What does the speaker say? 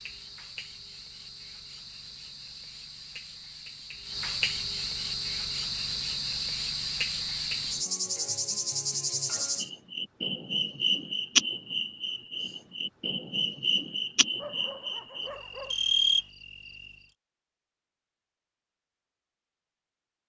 (no speech)